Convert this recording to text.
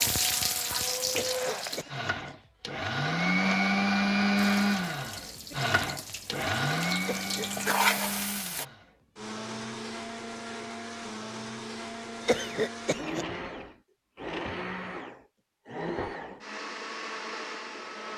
(no speech)